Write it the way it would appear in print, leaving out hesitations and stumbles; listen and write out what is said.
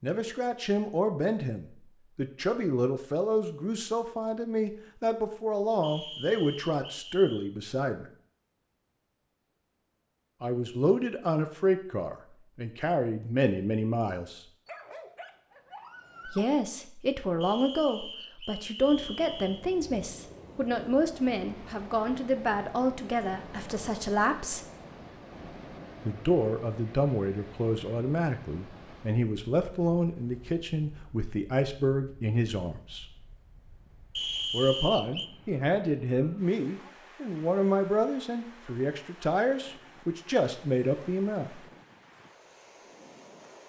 never scratch him or bend him. The chubby little fellows grew so fond of me that before long they would trot sturdily beside me. I was loaded on a freight car and carried many, many miles. Yes, it were long ago, but you don't forget them things, miss. Would not most men have gone to the bad altogether after such a lapse? The door of the dumbwaiter closed automatically, and he was left alone in the kitchen with the iceberg in his arms. Whereupon he handed him me and one of my brothers and 3 extra tires, which just made up the amount.